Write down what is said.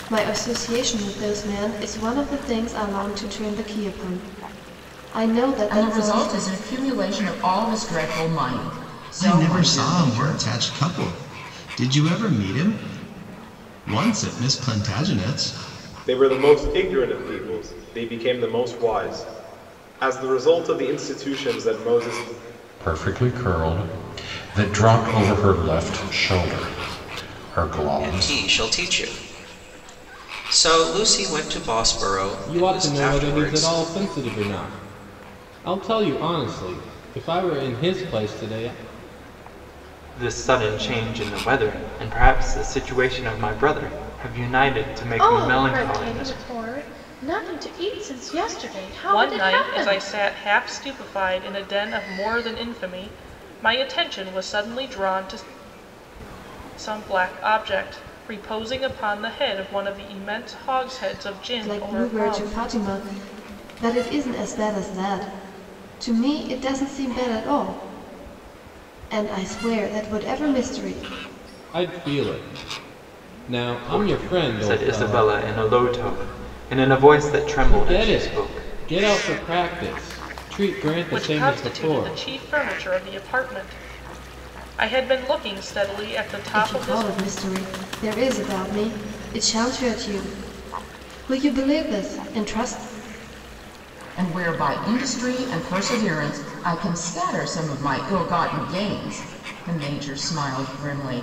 My association with those men is one of the things I long to turn the key upon. I know that the result is an accumulation of all this dreadful money. So I never saw a more attached couple. Did you ever meet him? Once at Miss Plantagenet's. They were the most ignorant of peoples. They became the most wise. As the result of the institutions that Moses... perfectly curled, that dropped over her left shoulder. Her gloves... and he shall teach you. So Lucy went to Bossborough. You ought to know whether he's at all sensitive or not. I'll tell you honestly, if I were in his place today... This sudden change in the weather, and perhaps the situation of my brother, have united to make me melancholy in this... Nothing to eat since yesterday. How did it happen? One night, as I sat half stupefied in a den of more than infamy, my attention was suddenly drawn to some black object, reposing upon the head of one of the immense hogsheads of gin like Bluebird to Fatima, but it isn't as bad as that. To me, it doesn't seem bad at all. And I swear that whatever mystery... I'd feel it. Now, I'm your friend, said Isabella in a low tone, and in a voice that trembled as she spoke. Get out for practice. Treat Grant the same as before. Which constituted the chief furniture of the apartment. I had been looking steadily at the top of this... If you call it mystery, there is about me. It shan't hurt you. Will you believe this and trust? And where by industry and perseverance I can scatter some of my ill-gotten gains. The Major smiled grimly.